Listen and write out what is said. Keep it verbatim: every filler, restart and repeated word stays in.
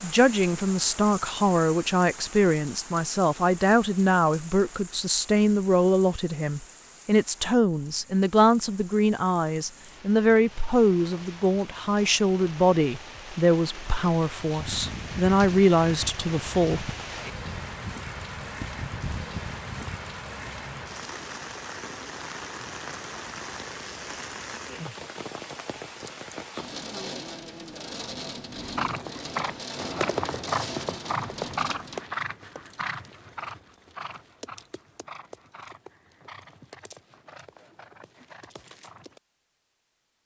Judging from the stark horror which I experienced myself, I doubted now if Burke could sustain the rôle allotted him. In its tones, in the glance of the green eyes, in the very pose of the gaunt, high-shouldered body, there was power force. Then I realized to the full.